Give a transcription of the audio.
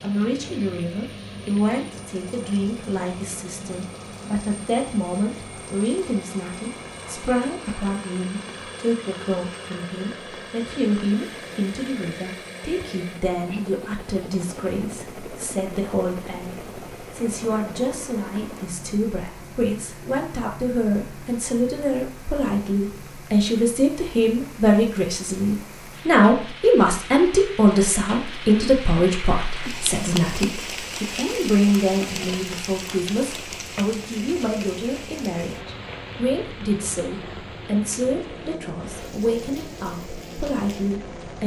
On reaching the river, he went to take a drink like his sister, but at that moment, Rintin Snati sprang upon him, took the cloak from him, and threw him into the river. "Take it then, you utter disgrace," said the old hag, "since you are just like these two brats." Prince went up to her and saluted her politely, and she received him very graciously. "Now you must empty all the salt into the porridge pot," said Snati. "You can bring them to me before Christmas. I will give you my daughter in marriage." Rin did so, and soon the trolls wakened up politely